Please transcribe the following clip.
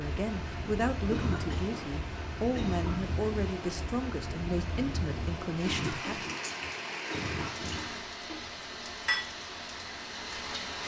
Again, without looking to beauty, all men have already the strongest and most intimate inclination to happiness.